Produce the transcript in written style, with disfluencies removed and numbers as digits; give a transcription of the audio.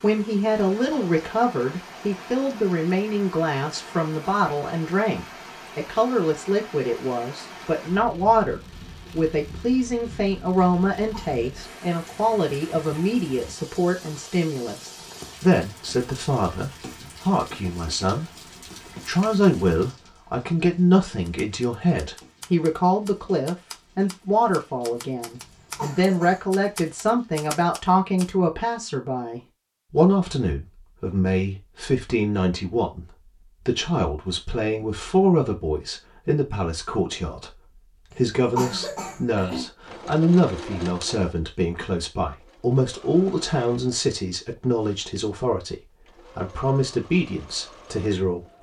When he had a little recovered, he filled the remaining glass from the bottle and drank. A colorless liquid it was, but not water, with a pleasing faint aroma and taste, and a quality of immediate support and stimulus. Then said the father, "Hark you, my son. Try as I will, I can get nothing into your head." He recalled the cliff and waterfall again, and then recollected something about talking to a passer-by. One afternoon of May 1591, the child was playing with 4 other boys in the palace courtyard, his governess, nurse, and another female servant being close by. Almost all the towns and cities acknowledged his authority and promised obedience to his rule.